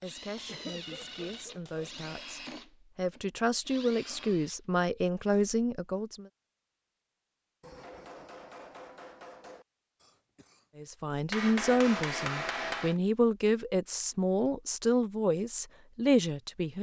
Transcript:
as cash may be scarce in those parts. Have to trust you will excuse my enclosing a Goldsmith. Is find in his own bosom, when he will give its small, still voice leisure to be heard.